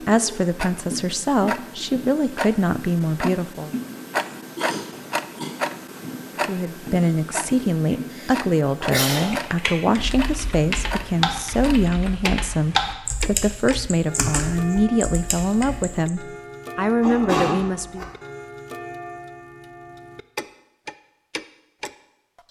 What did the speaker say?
As for the princess herself, she really could not be more beautiful. Who had been an exceedingly ugly old gentleman, after washing his face, became so young and handsome that the first maid of honor immediately fell in love with him. I remember that we must be...